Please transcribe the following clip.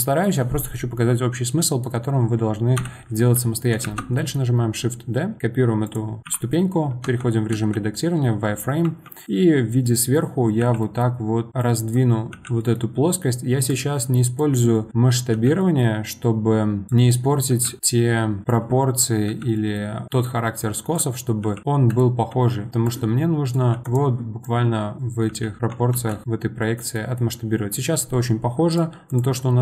стараюсь, я просто хочу показать общий смысл, по которому вы должны сделать самостоятельно. Дальше нажимаем Shift-D, копируем эту ступеньку, переходим в режим редактирования, в Wireframe, и в виде сверху я вот так вот раздвину вот эту плоскость. Я сейчас не использую масштабирование, чтобы не испортить те пропорции или тот характер скосов, чтобы он был похожий, потому что мне нужно вот буквально в этих пропорциях, в этой проекции отмасштабировать. Сейчас это очень похоже на то, что у нас